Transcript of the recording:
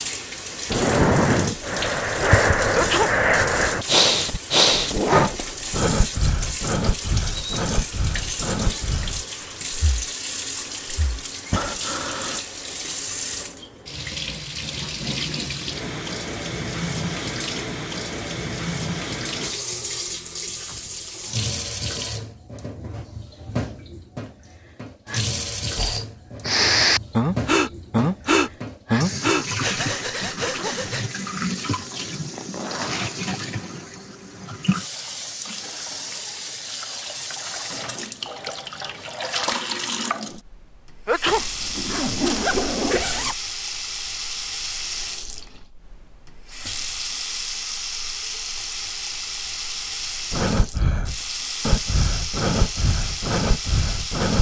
(no speech)